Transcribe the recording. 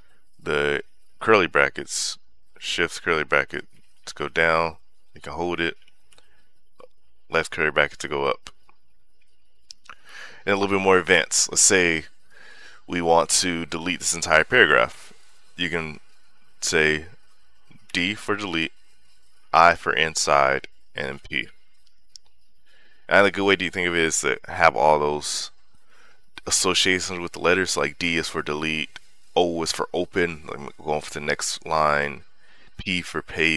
the curly brackets, shift curly bracket to go down, you can hold it, left curly bracket to go up. And a little bit more advanced, let's say we want to delete this entire paragraph. You can say D for delete, I for inside, and P. And a good way to think of it is to have all those associations with the letters, like D is for delete, O is for open, like going for the next line, P for paste.